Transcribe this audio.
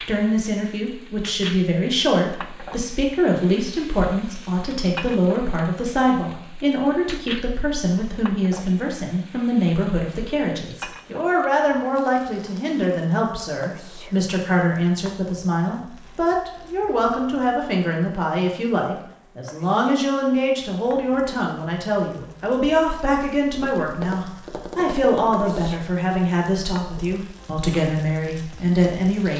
During this interview, which should be very short, the speaker of least importance ought to take the lower part of the sidewalk, in order to keep the person with whom he is conversing from the neighborhood of the carriages. "You're rather more likely to hinder than help, sir," Mr. Carter answered with a smile. "But you're welcome to have a finger in the pie, if you like, as long as you'll engage to hold your tongue when I tell you. I will be off back again to my work now. I feel all the better for having had this talk with you." "Altogether, Mary, and at any rate